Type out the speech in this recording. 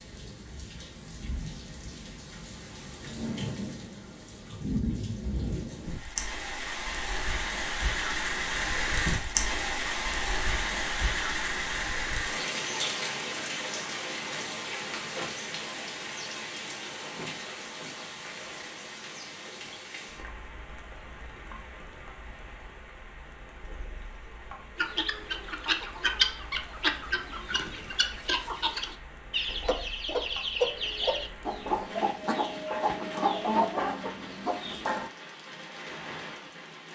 (no speech)